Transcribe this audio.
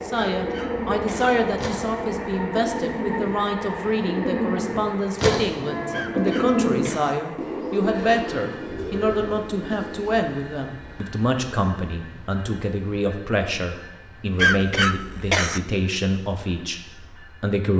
Sire, I desire that his office be invested with the right of reading the correspondence with England. On the contrary, sire, you had better, in order not to have to end with them. With much company, and took a degree of pleasure in remaking the invitation of each, and the